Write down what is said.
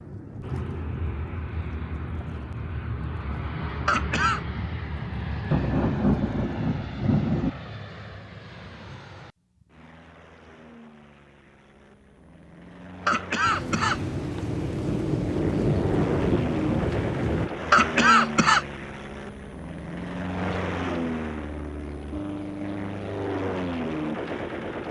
(no speech)